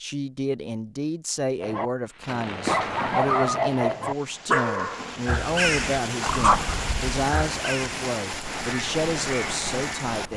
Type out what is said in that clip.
she did indeed say a word of kindness, but it was in a forced tone, and it was only about his dinner. His eyes overflowed, but he shut his lips so tight that